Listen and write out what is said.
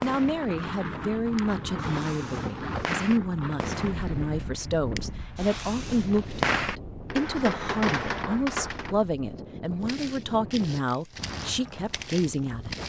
Now Mary had very much admired the ring, as any one must who had an eye for stones, and had often looked at it, into the heart of it, almost loving it, and while they were talking now, she kept gazing at it.